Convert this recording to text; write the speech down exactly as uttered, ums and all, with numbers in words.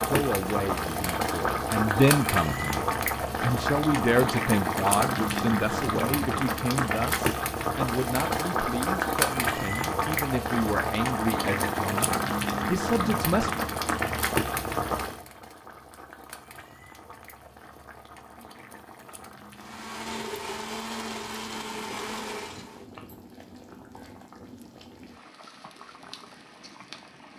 go away and then come to you. And shall we dare to thank God would send us away if we came thus, and would not be pleased that we came, even if we were angry as we came? His subjects must be.